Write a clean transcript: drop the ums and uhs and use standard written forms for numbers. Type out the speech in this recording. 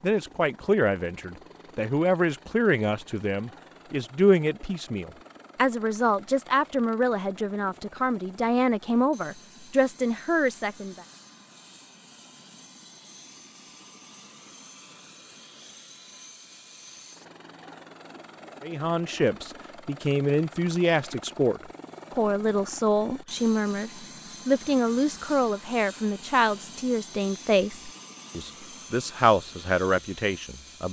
then it's quite clear, I ventured, that whoever is clearing us to them is doing it piecemeal. As a result, just after Marilla had driven off to Carmody, Diana came over, dressed in her second best. Mahon ships became an enthusiastic sport. Poor little soul, she murmured, lifting a loose curl of hair from the child's tear-stained face. This house has had a reputation, a